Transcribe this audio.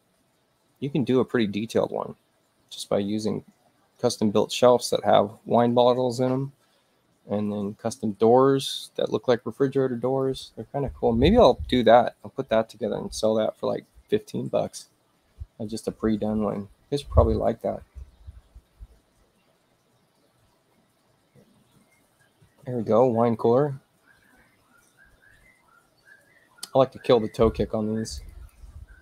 you can do a pretty detailed one just by using custom built shelves that have wine bottles in them, and then custom doors that look like refrigerator doors. They're kind of cool. Maybe I'll do that. I'll put that together and sell that for like $15. Just a pre-done one. You guys probably like that. There we go, wine cooler. I like to kill the toe kick on these.